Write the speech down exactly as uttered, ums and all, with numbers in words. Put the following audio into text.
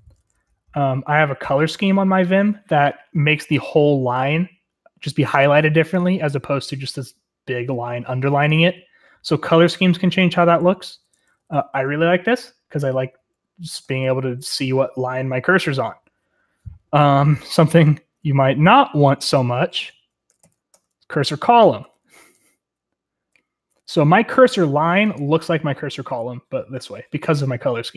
Um, I have a color scheme on my Vim that makes the whole line just be highlighted differently as opposed to just this big line underlining it. So color schemes can change how that looks. Uh, I really like this because I like just being able to see what line my cursor's on. Um, something you might not want so much, cursor column. So my cursor line looks like my cursor column, but this way because of my color scheme.